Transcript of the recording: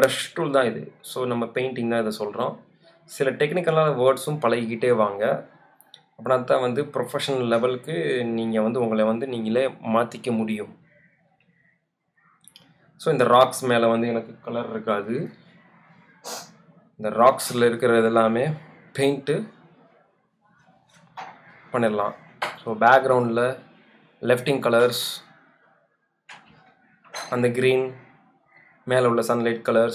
Brush tool தான் இது. So நம்ம பெயிண்டிங் தான் இதை சொல்கிறோம். சில டெக்னிக்கலான வேர்ட்ஸும் பழகிக்கிட்டே வாங்க. அப்படின்னா தான் வந்து ப்ரொஃபஷனல் லெவலுக்கு நீங்கள் வந்து உங்களை வந்து நீங்களே மாற்றிக்க முடியும். ஸோ இந்த ராக்ஸ் மேலே வந்து எனக்கு கலர் இருக்காது. இந்த ராக்ஸில் இருக்கிறது எல்லாமே பெயிண்ட்டு பண்ணிடலாம். ஸோ பேக்ரவுண்டில் லெஃப்டிங் கலர்ஸ், அந்த க்ரீன் மேலே உள்ள சன்லைட் கலர்ஸ்,